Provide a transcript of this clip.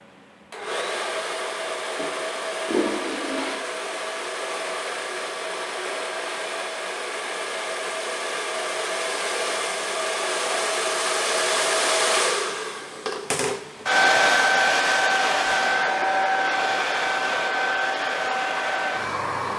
(no speech)